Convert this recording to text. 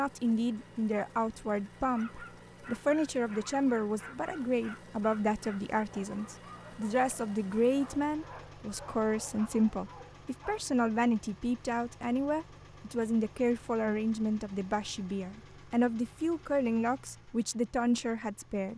not indeed in their outward pomp. The furniture of the chamber was but a grade above that of the artisans. The dress of the great man was coarse and simple. If personal vanity peeped out anywhere, it was in the careful arrangement of the bushy beard, and of the few curling locks which the tonsure had spared.